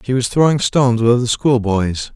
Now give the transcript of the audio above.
He was throwing stones with other schoolboys.